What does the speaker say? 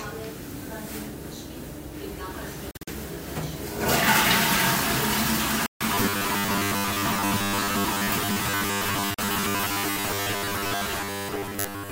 (no speech)